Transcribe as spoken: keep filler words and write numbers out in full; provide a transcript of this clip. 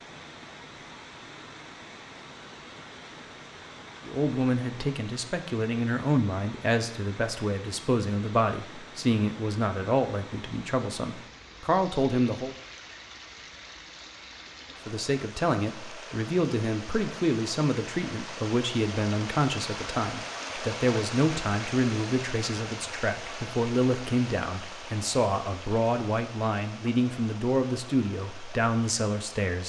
The old woman had taken to speculating in her own mind as to the best way of disposing of the body, seeing it was not at all likely to be troublesome. Carl told him the whole. For the sake of telling it, revealed to him pretty clearly some of the treatment of which he had been unconscious at the time, that there was no time to remove the traces of its track before Lilith came down and saw a broad white line leading from the door of the studio down the cellar stairs.